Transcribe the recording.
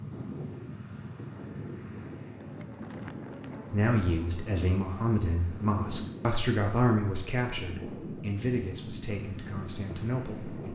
Now used as a Mohammedan mosque, the Ostrogoth army was captured and Vitiges was taken to Constantinople.